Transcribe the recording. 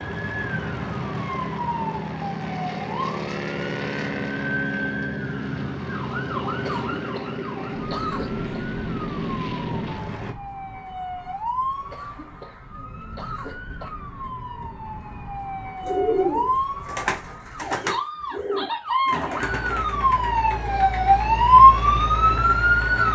(no speech)